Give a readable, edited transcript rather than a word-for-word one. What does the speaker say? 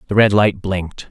The red light blinked.